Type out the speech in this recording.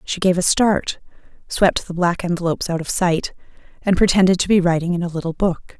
She gave a start, swept the black envelopes out of sight, and pretended to be writing in a little book.